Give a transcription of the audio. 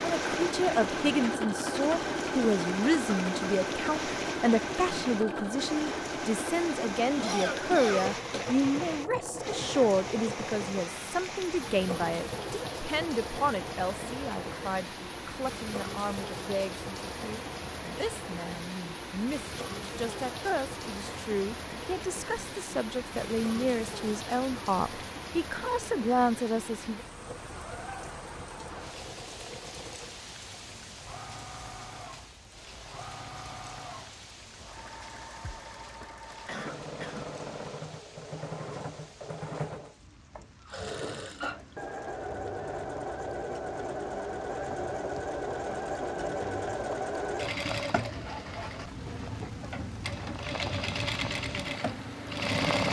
and a creature of Higginson's sort who has risen to the account and a fashionable position descends again to be a courier, you may rest assured it is because he has something to gain by it. Depend upon it, Elsie, I cried, clutching the arm with a vague sympathy. This man means mischief, just at first, it is true. He had discussed the subjects that lay nearest to his own heart. He cast a glance at us as he